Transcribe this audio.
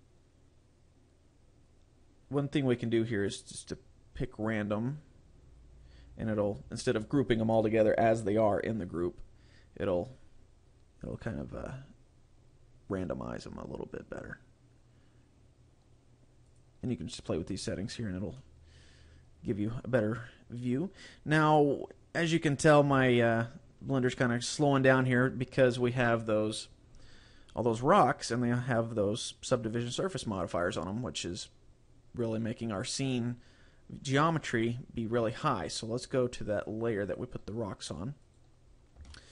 one thing we can do here is just to pick random, and it'll, instead of grouping them all together as they are in the group, it'll kind of randomize them a little bit better. And you can just play with these settings here and it'll give you a better view. Now, as you can tell, my Blender's kind of slowing down here because we have all those rocks and they have those subdivision surface modifiers on them, which is really making our scene geometry be really high. So let's go to that layer that we put the rocks on.